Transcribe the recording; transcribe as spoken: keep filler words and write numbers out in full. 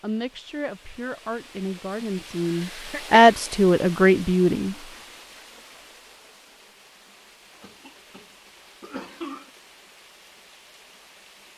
A mixture of pure art in a garden scene adds to it a great beauty.